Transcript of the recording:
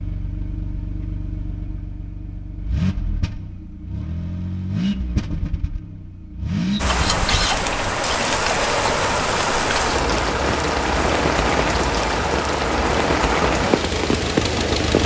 (no speech)